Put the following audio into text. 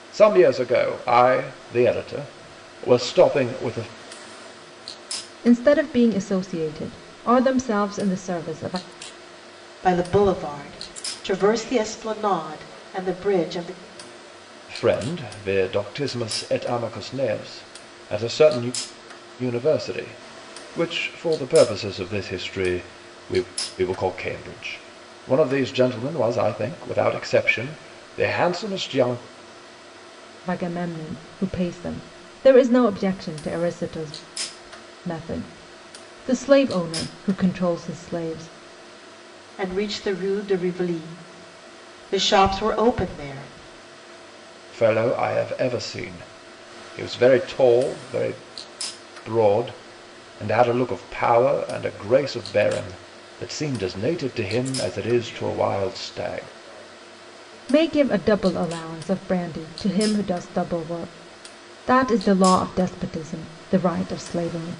Some years ago, I, the editor, was stopping with a... Instead of being associated, or themselves in the service of a... By the boulevard, traverse the esplanade and the bridge of the... Friend, vir doctismus et amicus neus, at a certain university, which, for the purposes of this history, we will call Cambridge. One of these gentlemen was, I think, without exception, the handsomest young... Agamemnon, who paced them. There is no objection to Aristotle's method. The slave owner who controls his slaves. And reached the Rue de Rivoli. The shops were open there. Fellow I have ever seen. He was very tall, very broad, and had a look of power and a grace of bearing that seemed as native to him as it is to a wild stag. May give a double allowance of brandy to him who does double work. That is the law of despotism, the right of slavery.